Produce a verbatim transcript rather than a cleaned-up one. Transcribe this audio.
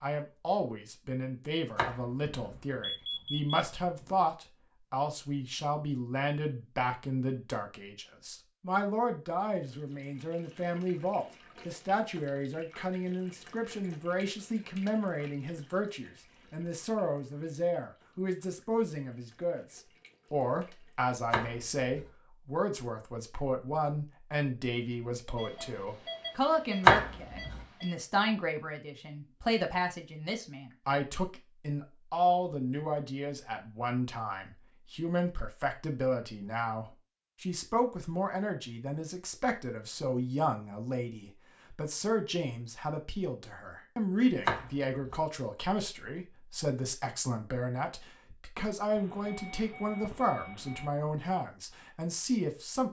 I have always been in favor of a little theory. We must have thought, else we shall be landed back in the Dark Ages. My Lord Dives' remains are in the family vault. The statuaries are cutting an inscription voraciously commemorating his virtues and the sorrows of his heir, who is disposing of his goods. Or, as I may say, Wordsworth was poet one and Davy was poet two. Kullak and Mertke, in the Steingraber edition, play the passage in this manner. I took in all the new ideas at one time. Human perfectibility now. She spoke with more energy than is expected of so young a lady, but Sir James had appealed to her. I am reading the Agricultural Chemistry, said this excellent baronet, because I am going to take one of the farms into my own hands, and see if something